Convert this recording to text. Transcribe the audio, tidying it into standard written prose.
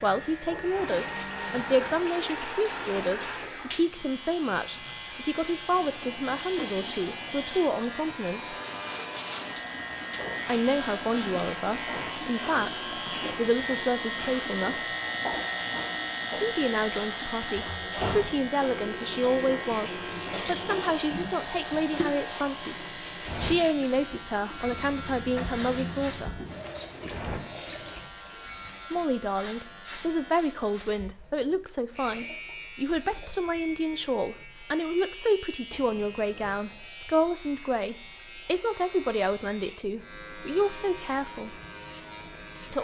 Well, he's taken orders, and the examination produced the orders fatigued him so much that he got his father to give him 100 or 2 for a tour on the continent. I know how fond you are of her. In fact, with a little surface playfulness, Cynthia now joins the party, pretty and elegant as she always was, but somehow she did not take Lady Harriet's fancy. She only noticed her on account of her being her mother's daughter. Molly, darling, there's a very cold wind, though it looks so fine. You had better put on my Indian shawl, and it would look so pretty too on your grey gown, scarlet and grey. It's not everybody I would lend it to, but you're so careful.